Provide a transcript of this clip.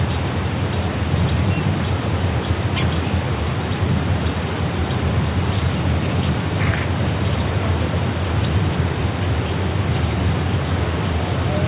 (no speech)